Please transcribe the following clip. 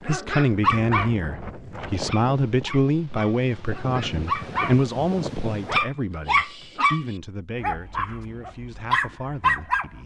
His cunning began here. He smiled habitually by way of precaution, and was almost polite to everybody, even to the beggar to whom he refused half a farthing.